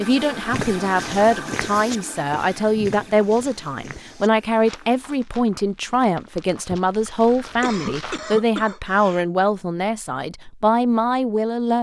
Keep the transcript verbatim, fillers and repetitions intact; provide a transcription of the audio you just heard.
If you don't happen to have heard of the time, sir, I tell you that there was a time when I carried every point in triumph against her mother's whole family, though they had power and wealth on their side, by my will alone.